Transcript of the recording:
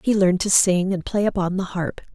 He learned to sing and play upon the harp.